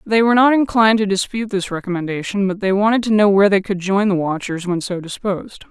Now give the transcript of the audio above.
They were not inclined to dispute this recommendation, but they wanted to know where they could join the Watchers when so disposed.